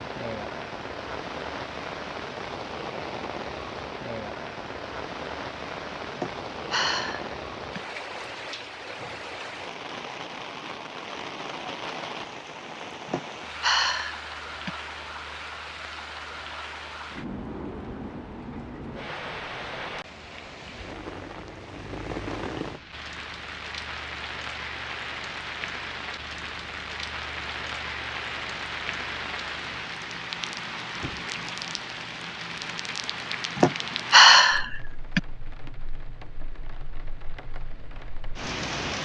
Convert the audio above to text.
(no speech)